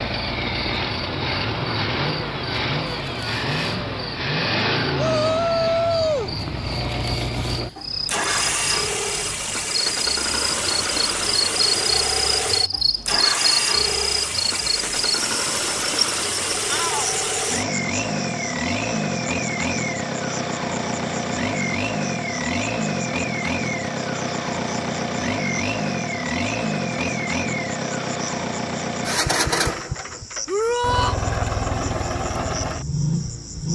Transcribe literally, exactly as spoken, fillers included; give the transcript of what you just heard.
(no speech)